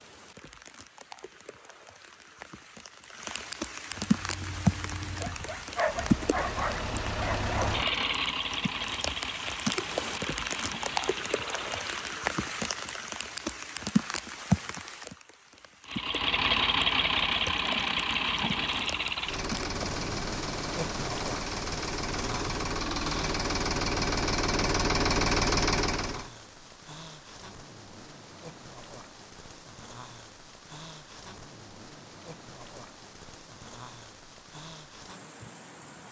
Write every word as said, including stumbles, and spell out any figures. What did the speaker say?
(no speech)